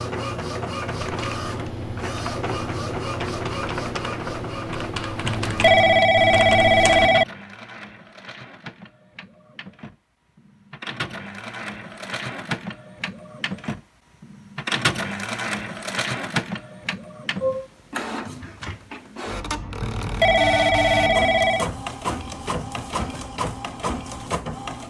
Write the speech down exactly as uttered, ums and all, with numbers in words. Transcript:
(no speech)